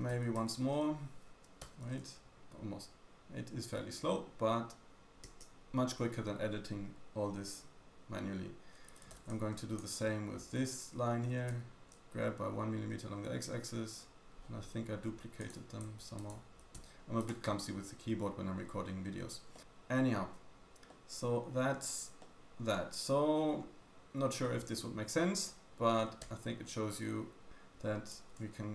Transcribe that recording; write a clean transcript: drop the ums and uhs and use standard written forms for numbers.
Maybe once more. Wait, almost. It is fairly slow, but much quicker than editing all this manually. I'm going to do the same with this line here. Grab by 1 mm along the x-axis, and I think I duplicated them somehow. I'm a bit clumsy with the keyboard when I'm recording videos. Anyhow, so that's that. So not sure if this would make sense, but I think it shows you that we can